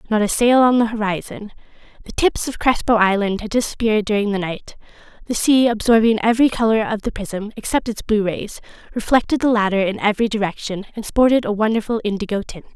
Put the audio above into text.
not a sail on the horizon. The tips of Crespo Island had disappeared during the night. The sea, absorbing every color of the prism except its blue rays, reflected the latter in every direction and sported a wonderful indigo tint.